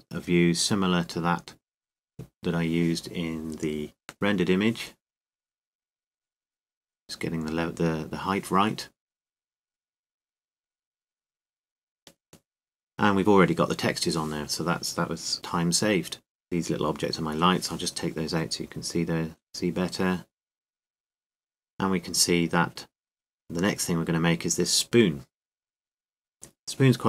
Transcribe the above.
a view similar to that I used in the rendered image. Just getting the height right. And we've already got the textures on there, so that was time saved. These little objects are my lights. I'll just take those out so you can see better. And we can see that the next thing we're going to make is this spoon. The spoon's quite